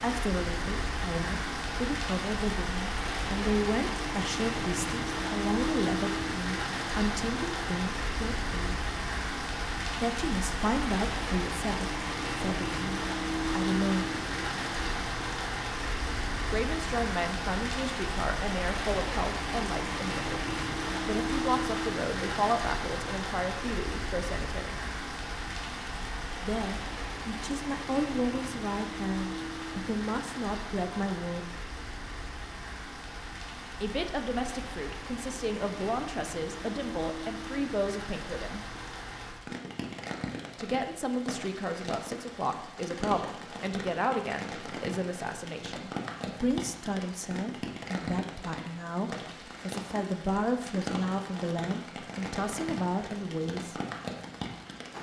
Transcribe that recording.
Afterwards, however, they recovered the woman, and they went a short distance along the level plain until they came to a cave. "That you must find out for yourself," said the king. "I don't know." Brave and strong men climb into a streetcar, and they are full of health and life and liberty. Then a few blocks up the road, they fall out backwards and inquire feebly for a sanitarium. "There, which is my old woman's right hand, and you must not break my word." A bit of domestic fruit consisting of blonde tresses, a dimple, and 3 bows of pink ribbon. To get in some of the streetcars about 6 o'clock is a problem, and to get out again is an assassination. The prince turned himself in that part now, as he felt the barrel floating out from the lamp and tossing about on the waves.